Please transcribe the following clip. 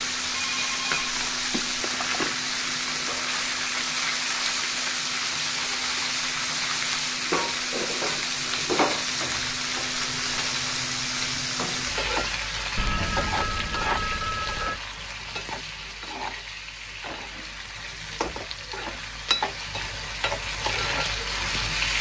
(no speech)